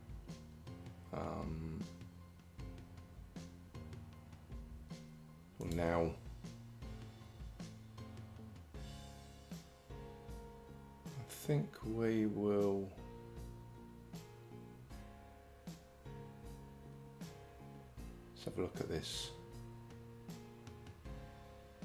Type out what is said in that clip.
Well, now I think we will let's have a look at this.